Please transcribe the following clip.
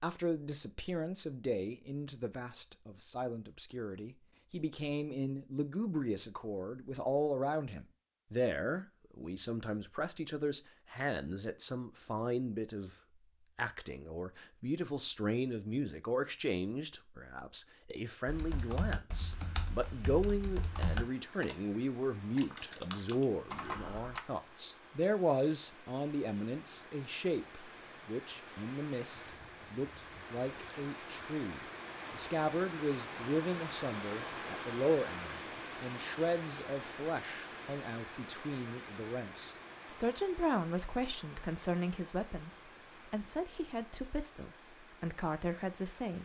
After the disappearance of day into the vast of silent obscurity, he became in lugubrious accord with all around him. There we sometimes pressed each other's hands at some fine bit of acting or beautiful strain of music, or exchanged, perhaps, a friendly glance, but going and returning we were mute, absorbed in our thoughts. There was on the eminence a shape which in the mist looked like a tree. The scabbard was riven asunder at the lower end, and shreds of flesh hung out between the rents. Sergeant Brown was questioned concerning his weapons, and said he had 2 pistols, and Carter had the same.